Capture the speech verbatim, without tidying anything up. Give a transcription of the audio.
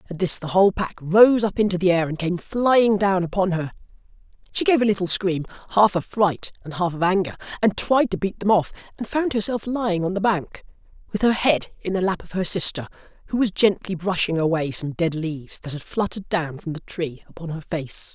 At this the whole pack rose up into the air and came flying down upon her. She gave a little scream, half of fright and half of anger, and tried to beat them off, and found herself lying on the bank, with her head in the lap of her sister, who was gently brushing away some dead leaves that had fluttered down from the tree upon her face.